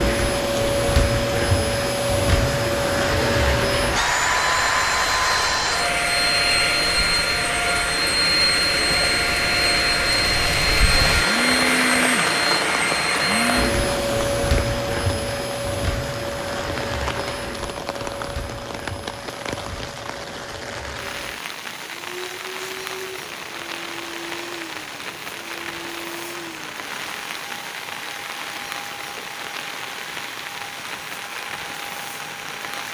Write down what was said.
(no speech)